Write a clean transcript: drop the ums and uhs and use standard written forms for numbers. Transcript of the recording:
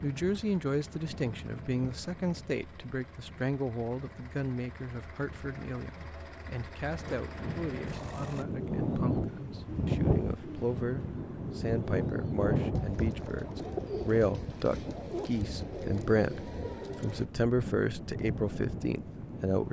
New Jersey enjoys the distinction of being the second state to break the stranglehold of the gun makers of Hartford and Ilion, and cast out fully its automatic and pump guns. Shooting of plover, sandpiper, marsh, and beach birds, rail, duck, geese, and brant from September 1st to April 15th, an outrage.